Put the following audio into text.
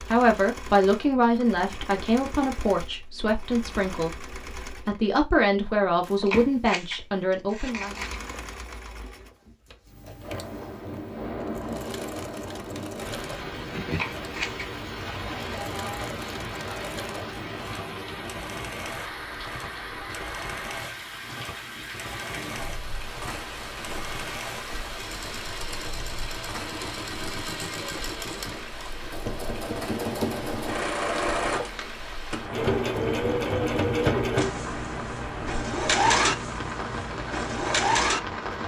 However, by looking right and left, I came upon a porch, swept and sprinkled, at the upper end whereof was a wooden bench under an open lamp.